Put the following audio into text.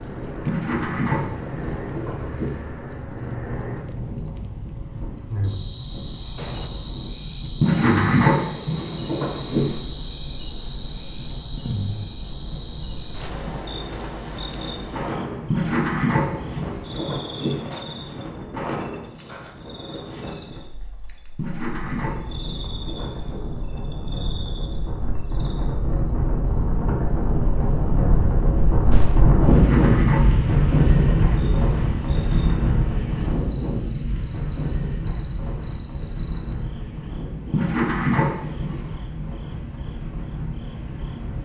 (no speech)